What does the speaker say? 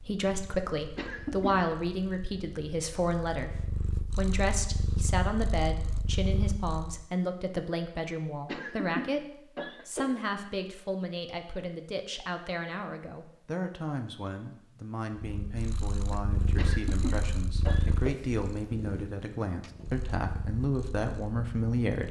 He dressed quickly, the while reading repeatedly his foreign letter. When dressed, he sat on the bed, chin in his palms, and looked at the blank bedroom wall. The racket? Some half-baked fulminate I put in the ditch out there an hour ago. There are times when, the mind being painfully alive to receive impressions, a great deal may be noted at a glance. Their tap in lieu of that warmer familiarity.